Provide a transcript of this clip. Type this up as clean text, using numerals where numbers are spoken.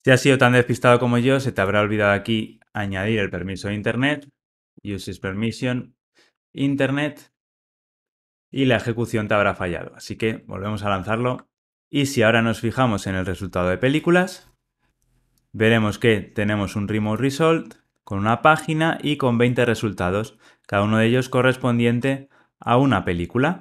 Si has sido tan despistado como yo, se te habrá olvidado aquí añadir el permiso de Internet, Uses Permission, Internet, y la ejecución te habrá fallado. Así que volvemos a lanzarlo. Y si ahora nos fijamos en el resultado de películas, veremos que tenemos un Remote Result con una página y con 20 resultados, cada uno de ellos correspondiente a una película.